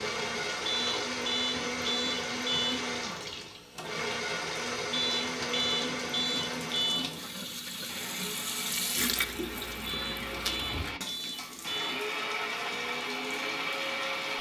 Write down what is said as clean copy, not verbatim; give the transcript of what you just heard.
(no speech)